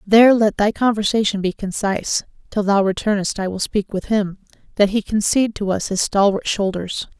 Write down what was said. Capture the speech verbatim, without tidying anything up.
There let thy conversation be concise. Till thou returnest I will speak with him, that he concede to us his stalwart shoulders.